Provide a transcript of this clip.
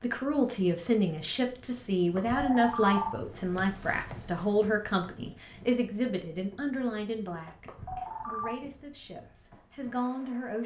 The cruelty of sending a ship to sea without enough lifeboats and life rafts to hold her company is exhibited and underlined in black. Greatest of ships has gone to her ocean.